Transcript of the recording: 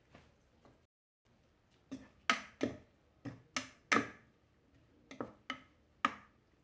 (no speech)